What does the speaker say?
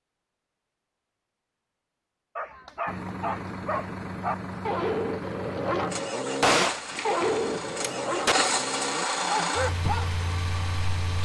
(no speech)